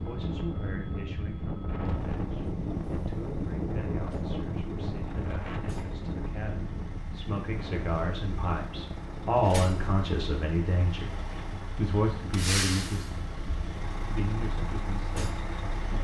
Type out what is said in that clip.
Voices were heard issuing from the bridge. 2 or 3 petty officers were seated about the entrance to the cabin, smoking cigars and pipes, all unconscious of any danger. His voice could be heard in the distance.